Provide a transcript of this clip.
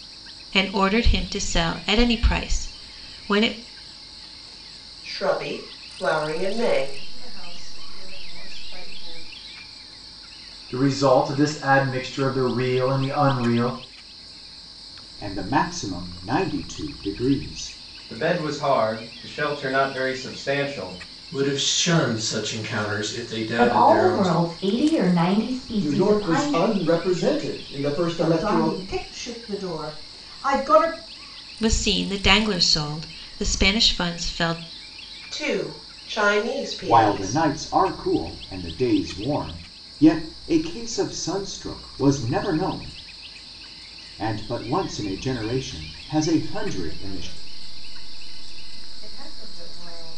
and ordered him to sell at any price. When it shrubby, flowering in May. The result of this admixture of the real and the unreal. And the maximum 92 degrees. The bed was hard, the shelter not very substantial. Would have shunned such encounters if they doubted their own. Of all the world's 80 or 90 species New York was unrepresented in the first electoral. Shut the door. I've got her. Was seen the danglers sold. The Spanish funds fell. 2 Chinese peas. While the nights are cool and the days warm, yet a case of sunstroke was never known. And but once in a generation has 100 in the